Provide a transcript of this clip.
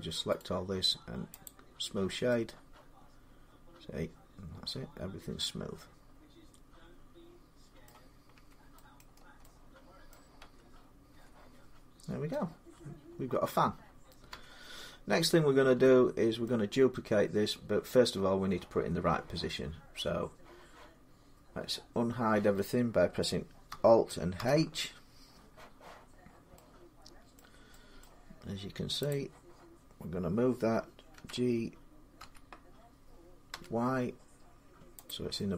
Just select all this and smooth shade. See, that's it, everything's smooth. There we go, we've got a fan. Next thing we're going to do is we're going to duplicate this, but first of all we need to put it in the right position. So let's unhide everything by pressing Alt and H. As you can see, we're going to move that G, Y, so it's in a